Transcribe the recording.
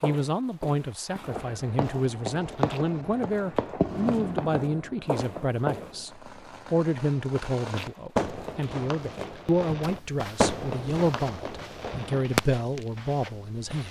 He was on the point of sacrificing him to his resentment when Guinevere, moved by the entreaties of Bredimagus, ordered him to withhold the blow, and he obeyed. He wore a white dress with a yellow bonnet, and carried a bell or bauble in his hand.